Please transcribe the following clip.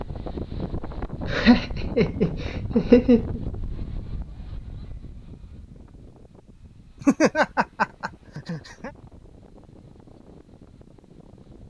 (no speech)